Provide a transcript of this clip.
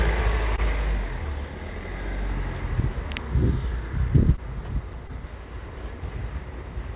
(no speech)